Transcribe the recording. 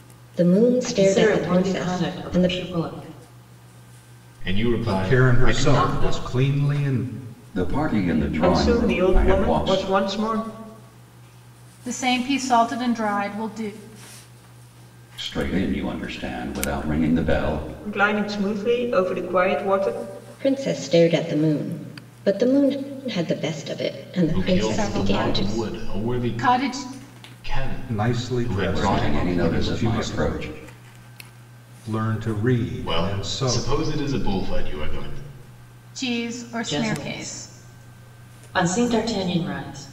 The moon stared at the princess, and the people. And you replied, Karen herself was cleanly and... The party in the drawing room. Also, the old woman was once more. The same piece salted and dried will do. Straight in, you understand, without ringing the bell. Gliding smoothly over the quiet water. Princess stared at the moon, but the moon had the best of it, and the princess began to... Wood, a worthy cottage cannon, nicely dressed, not taking any notice of my approach. Learn to read, well, and so... suppose it is a bullfight you are going to... Cheese or smear case. On St. D'Artagnan rise.